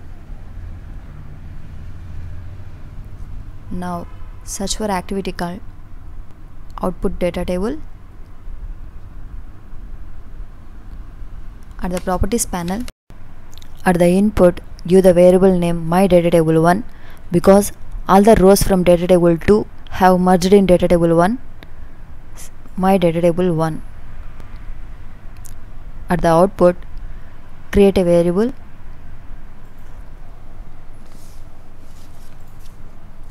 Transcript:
Now search for activity called output data table. At the properties panel, at the input, give the variable name myDataTable1 because all the rows from DataTable2 have merged in DataTable1, myDataTable1. At the output, create a variable